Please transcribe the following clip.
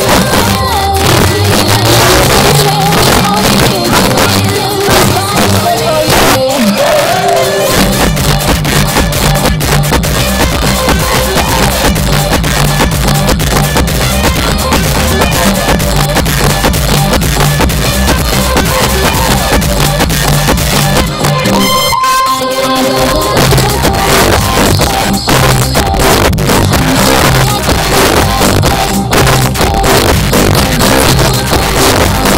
(no speech)